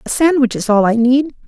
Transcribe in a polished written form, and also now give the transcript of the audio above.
A sandwich is all I need.